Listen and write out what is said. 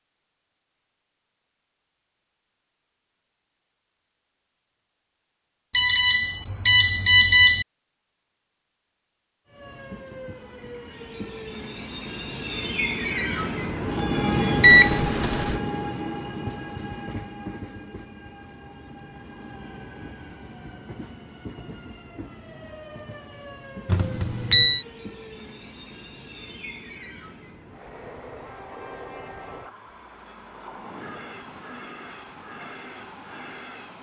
(no speech)